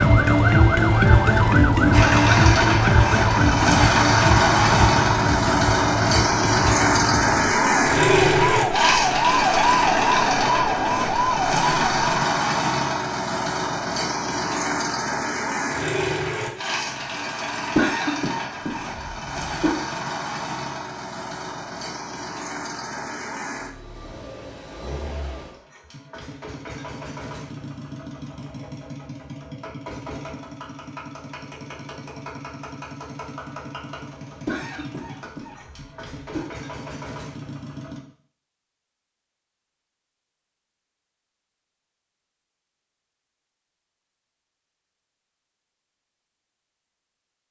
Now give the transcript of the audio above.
(no speech)